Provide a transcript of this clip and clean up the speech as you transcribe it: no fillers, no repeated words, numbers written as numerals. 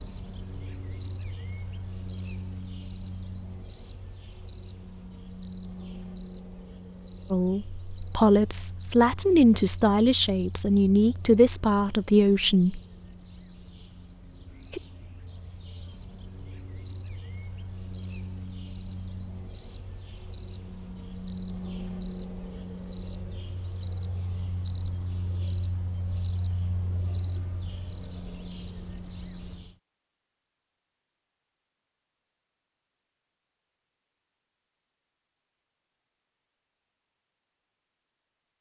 Polyps flattened into stylish shapes and unique to this part of the ocean.